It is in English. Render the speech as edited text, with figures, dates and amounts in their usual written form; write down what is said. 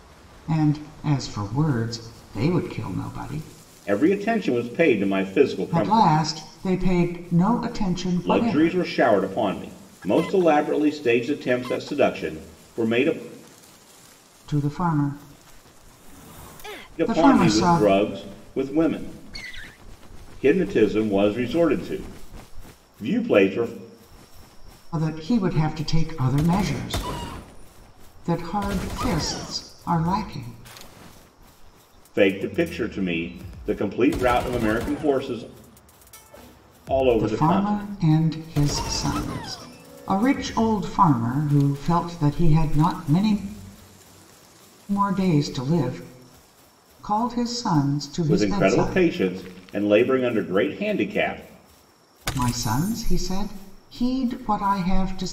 And as for words, they would kill nobody. Every attention was paid to my physical comfort. At last, they paid no attention whatever. Luxuries were showered upon me. Most elaborately staged attempts at seduction were made to the farmer. Upon me with drugs, with women. Hypnotism was resorted to. View plates were that he would have to take other measures. That hard fists are lacking. Faked to picture to me the complete rout of American forces all over the farmer and his sons. A rich old farmer who felt that he had not many more days to live called his sons to his bedside. With incredible patience and laboring under great handicap. My sons, he said, heed what I have to say.